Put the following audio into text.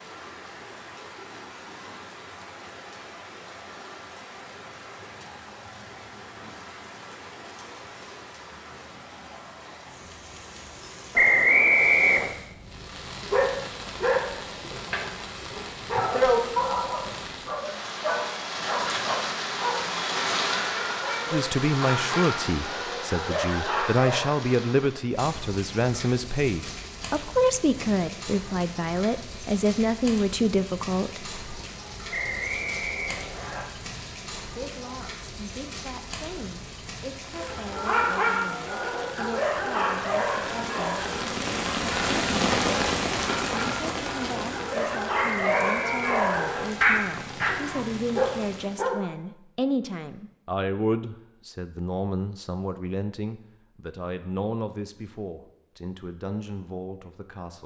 "It is to be my surety," said the Jew, "that I shall be at liberty after this ransom is paid." "Of course we could," replied Violet, as if nothing were too difficult. Big logs and big fat frame. It's cut all over new, and it's called just the coffin. He said he'd come back this afternoon anytime you want, or tomorrow. He said he didn't care just when. Anytime. "I would," said the Norman, somewhat relenting, "that I'd known of this before, into a dungeon vault of the castle."